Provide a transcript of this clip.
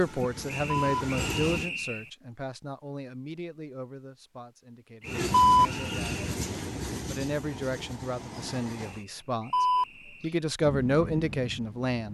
reports that having made the most diligent search and passed not only immediately over the spots indicated in the but in every direction throughout the vicinity of these spots, he could discover no indication of land